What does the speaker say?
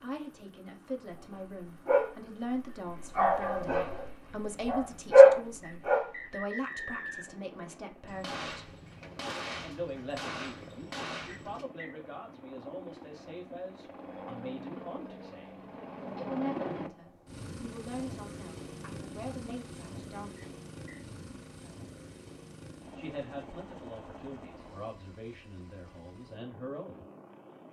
I had taken a fiddler to my room and had learned the dance from Brandon, and was able to teach it also, though I lacked practice to make my step perfect. And knowing less of England, he probably regards me as almost as safe as a maiden aunt, say. It will never matter. We will learn it ourselves, and where the ladies are to dance. She had had plentiful opportunities for observation in their homes and her own.